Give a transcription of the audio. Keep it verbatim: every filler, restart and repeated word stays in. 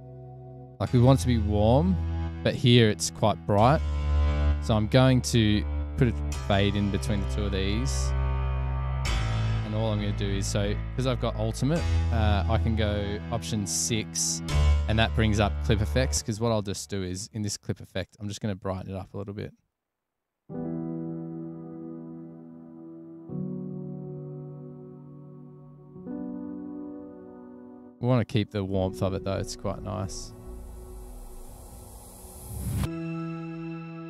Like we want it to be warm, but here it's quite bright. So I'm going to put a fade in between the two of these. And all I'm going to do is, so because I've got ultimate, uh, I can go option six, and that brings up clip effects. Because what I'll just do is in this clip effect, I'm just going to brighten it up a little bit. We want to keep the warmth of it though, it's quite nice.